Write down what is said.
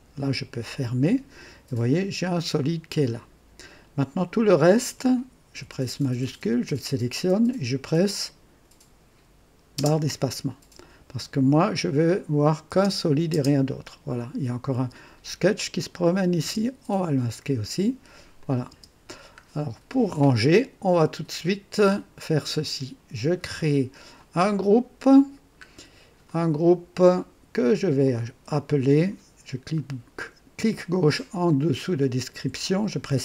Là, je peux fermer. Vous voyez, j'ai un solide qui est là. Maintenant, tout le reste, je presse majuscule, je le sélectionne et je presse barre d'espacement. Parce que moi, je veux voir qu'un solide et rien d'autre. Voilà, il y a encore un sketch qui se promène ici. On va le masquer aussi. Voilà. Alors, pour ranger, on va tout de suite faire ceci. Je crée un groupe que je vais appeler, je clique gauche en dessous de description, je presse